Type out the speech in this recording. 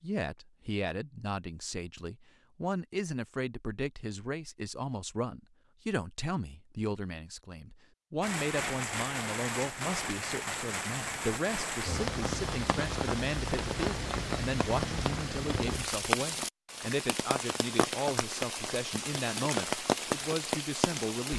Yet, he added, nodding sagely, one isn't afraid to predict his race is almost run. You don't tell me, the older man exclaimed. One made up one's mind the lone wolf must be a certain sort of man. The rest was simply sifting friends for the man to fit the field, and then watching him until he gave himself away. And if its object needed all his self-possession in that moment, it was to dissemble relief.